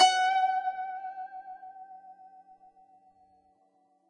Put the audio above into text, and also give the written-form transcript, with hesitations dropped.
(no speech)